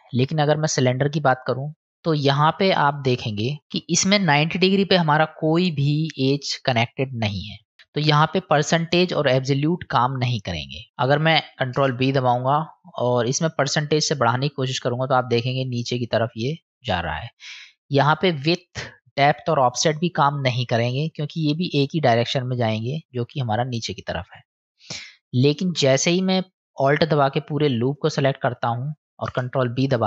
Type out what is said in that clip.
लेकिन अगर मैं सिलेंडर की बात करूं तो यहाँ पे आप देखेंगे कि इसमें 90 डिग्री पे हमारा कोई भी एज कनेक्टेड नहीं है, तो यहाँ पे परसेंटेज और एब्सोल्यूट काम नहीं करेंगे। अगर मैं कंट्रोल B दबाऊंगा और इसमें परसेंटेज से बढ़ाने की कोशिश करूंगा तो आप देखेंगे नीचे की तरफ ये जा रहा है। यहाँ पे विथ, डेप्थ और ऑफसेट भी काम नहीं करेंगे क्योंकि ये भी एक ही डायरेक्शन में जाएंगे जो कि हमारा नीचे की तरफ है। लेकिन जैसे ही मैं ऑल्ट दबा के पूरे लूप को सेलेक्ट करता हूँ और कंट्रोल B दबा